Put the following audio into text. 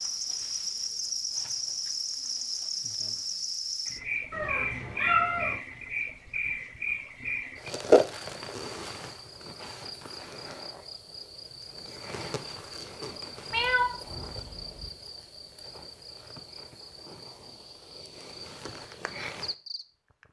(no speech)